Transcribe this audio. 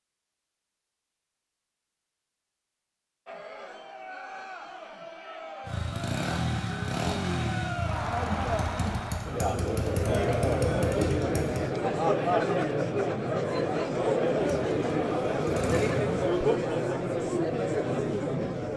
(no speech)